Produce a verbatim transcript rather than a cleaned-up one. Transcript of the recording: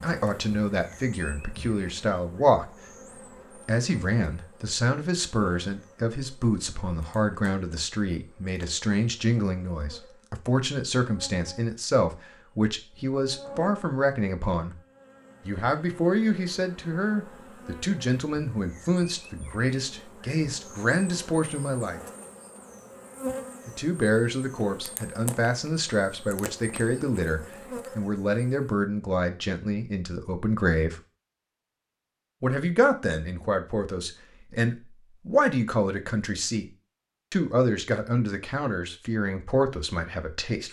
I ought to know that figure and peculiar style of walk. As he ran, the sound of his spurs and of his boots upon the hard ground of the street made a strange jingling noise, a fortunate circumstance in itself, which he was far from reckoning upon. "You have before you," he said to her, "the two gentlemen who influenced the greatest, gayest, grandest portion of my life." The two bearers of the corpse had unfastened the straps by which they carried the litter, and were letting their burden glide gently into the open grave. "What have you got, then?" inquired Porthos. "And why do you call it a country seat?" Two others got under the counters, fearing Porthos might have a taste